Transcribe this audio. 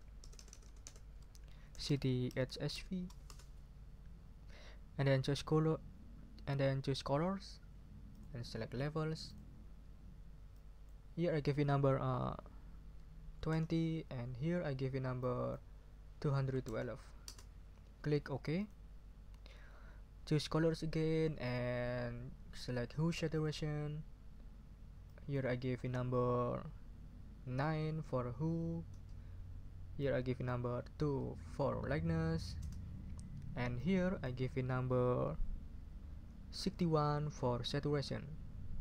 CTHSV, and then choose color, and then choose colors, and select levels. Here I give you number 20, and here I give you number 212. Click OK. Choose colors again and select hue saturation. Here I give you number 9 for hue. Here I give you number 2 for lightness, and here I give you number 61 for saturation.